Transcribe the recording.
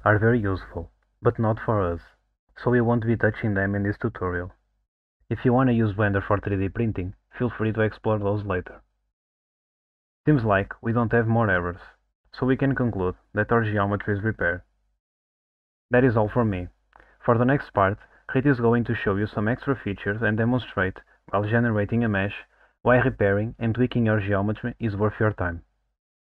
are very useful, but not for us, so we won't be touching them in this tutorial. If you want to use Blender for 3D printing, feel free to explore those later. Seems like we don't have more errors, so we can conclude that our geometry is repaired. That is all from me. For the next part, Krit is going to show you some extra features and demonstrate, while generating a mesh, why repairing and tweaking your geometry is worth your time.